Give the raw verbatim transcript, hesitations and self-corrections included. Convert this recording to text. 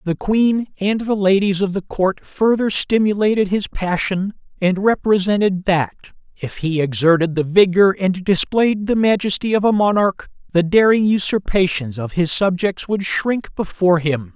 The queen and the ladies of the court further stimulated his passion, and represented that, if he exerted the vigor and displayed the majesty of a monarch, the daring usurpations of his subjects would shrink before him.